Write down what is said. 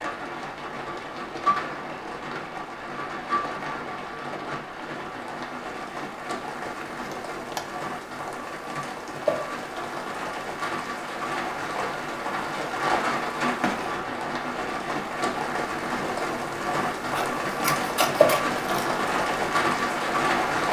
(no speech)